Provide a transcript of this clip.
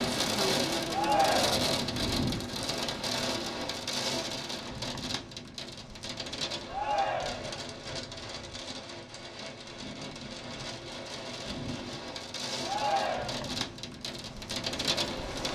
(no speech)